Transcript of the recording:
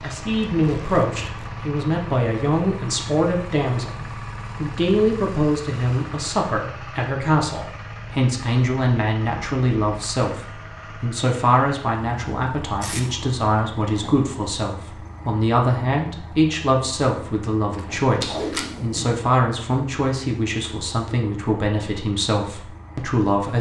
As the evening approached, he was met by a young and sportive damsel, who gaily proposed to him a supper at her castle. Hence angel and man naturally love self, in so far as by natural appetite each desires what is good for self. On the other hand, each loves self with the love of choice, in so far as from choice he wishes for something which will benefit himself. Natural love